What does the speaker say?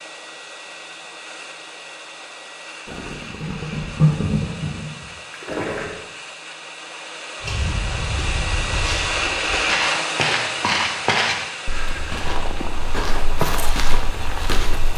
(no speech)